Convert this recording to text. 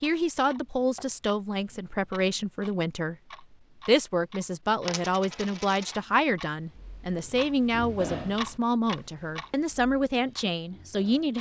Here he sawed the poles to stove lengths in preparation for the winter. This work Mrs. Butler had always been obliged to hire done, and the saving now was of no small moment to her. In the summer with Aunt Jane, so you needn't